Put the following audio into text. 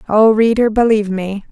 Oh, reader, believe me,